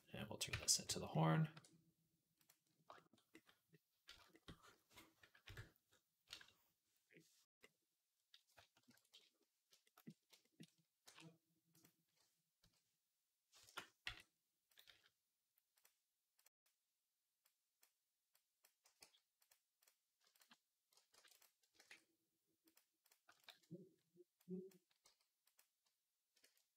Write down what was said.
And we'll turn this into the horn.